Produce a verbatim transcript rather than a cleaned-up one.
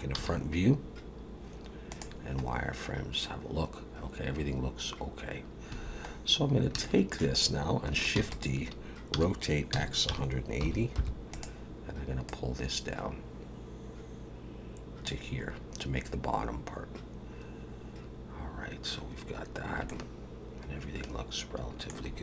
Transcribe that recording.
in a front view and wireframes. Have a look. Okay, everything looks okay. So I'm going to take this now and Shift D, rotate X one hundred eighty, and I'm going to pull this down to here to make the bottom part. All right, so we've got that, and everything looks relatively good.